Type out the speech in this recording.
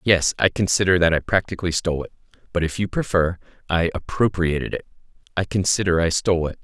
Yes, I consider that I practically stole it. But if you prefer, I appropriated it. I consider I stole it.